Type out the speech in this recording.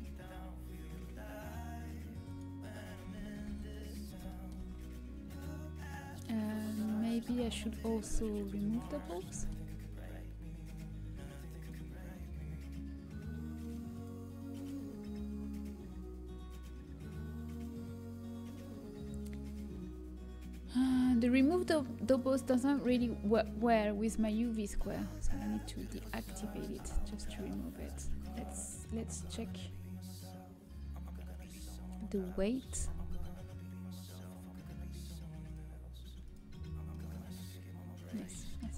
Don't feel alive when I'm in this town. And maybe I should also remove the books. The remove the boss doesn't really work well with my UV square, so I need to deactivate it just to remove it. Let's check the weight. Yes.